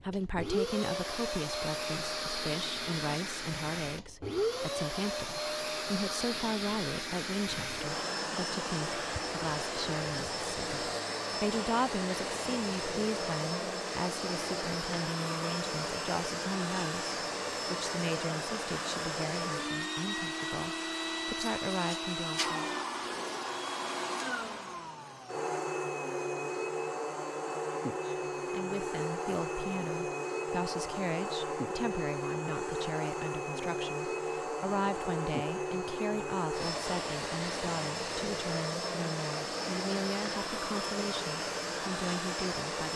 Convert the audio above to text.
having partaken of a copious breakfast of fish and rice and hard eggs at Southampton, and had so far rallied at Winchester as to think at last the sharing was decided. Major Dobbin was exceedingly pleased when, as he was superintending the arrangements of Joss's own house, which the Major insisted should be very handsome and comfortable, the cart arrived from Gloucester. And with them the old piano. Gauss's carriage, a temporary one, not the chariot under construction, arrived one day and carried off old Sedley and his daughter to return no more, and Amelia had the consolation from doing her duty by